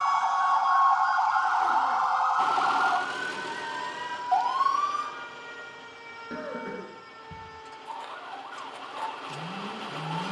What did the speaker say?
(no speech)